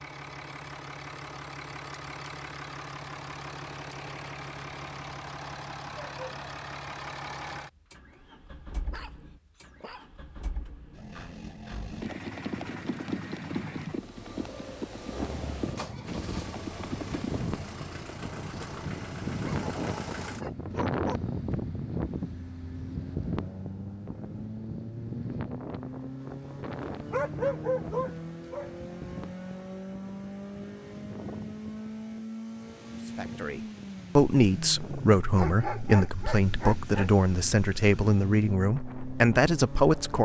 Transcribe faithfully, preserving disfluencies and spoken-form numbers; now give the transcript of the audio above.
Factory. Boat needs, wrote Homer in the complaint book that adorned the center table in the reading room, and that is a poet's corner.